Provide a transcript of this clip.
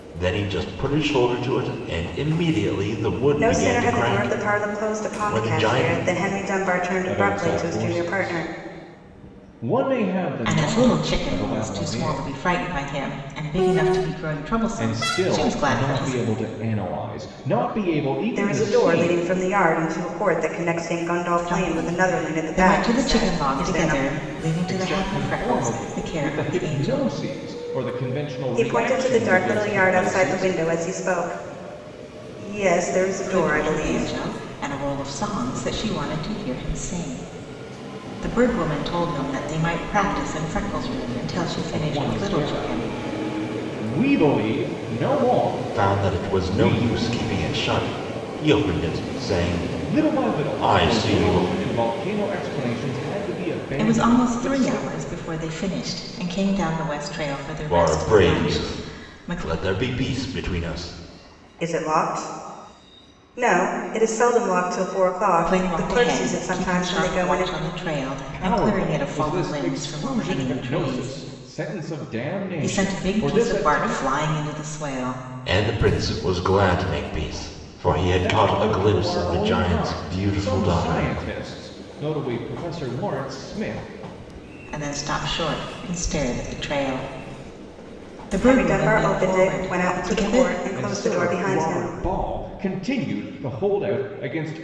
Then he just put his shoulder to it, and immediately the wood began to crack. No sooner had the door of the parlor closed upon the cashier than Henry Dunbar turned abruptly to his junior partner. One may have the and as little chicken who was too small to be frightened by him, and big enough to be growing troublesome, and still she was glad not be able to analyze, not be able even to see. There is a door leading from the yard into a court that connects St. Gundolph Lane with another lane at the back. They went to the chicken log together, leading to the hat of Freckles, the care of the angel. Or the conventional he pointed to the dark little yard outside the window as he spoke. Yes, there is a door, I believe. And a roll of songs that she wanted to hear him sing. The bird woman told them that they might practice in Freckles' room until she finished with Little Chicken. We believe no more. Found that it was no use keeping it shut. He opened it, saying, little by little, I see you. Volcano explanations had to be abandoned. It was almost 3 hours before they finished and came down the west trail for their rest of the night. Let there be peace between us. Is it locked? No, it is seldom locked till 4 o'clock. The clerk sees it sometimes when they go in on the trail and clearing it of fallen limbs from hanging in trees. Sentence of damnation. He sent a big piece of bark flying into the swale. And the prince was glad to make peace, for he had caught a glimpse of the giant's beautiful daughter. Scientists, notably Professor Lawrence Smith, and then stopped short and stared at the trail. The bird Dunbar opened it, went out into the court, and closed the door behind him. Ball continued to hold out against